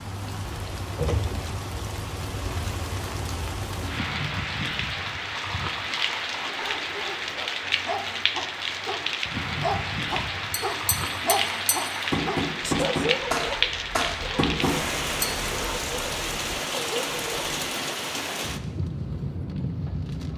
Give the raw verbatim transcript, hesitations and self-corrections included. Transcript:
(no speech)